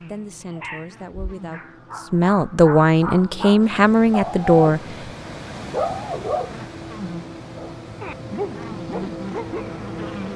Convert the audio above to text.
Then the centaurs that were without smelled the wine and came hammering at the door.